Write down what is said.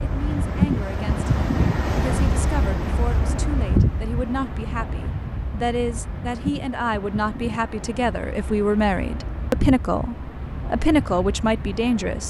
It means anger against him, because he discovered before it was too late that he would not be happy. That is, that he and I would not be happy together if we were married. A pinnacle which might be dangerous,